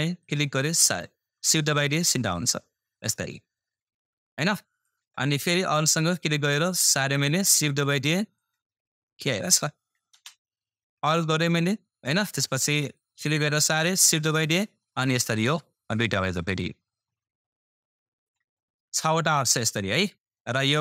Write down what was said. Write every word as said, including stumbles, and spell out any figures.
click गरेँ shift दबाइदिएँ सिधा हुन्छ यस्तै हैन अनि फेरि अलसँग क्लिक गरेर सारे मैले सिफ्ट दबाइदिएँ के आइरहेछ अल गरेँ मैले हैन त्यसपछि क्लिक गरेर सारे सिफ्ट दबाइदिएँ अनि यसरी हो दुईटा भयो फेरि छवटा आउँछ यसरी है र यो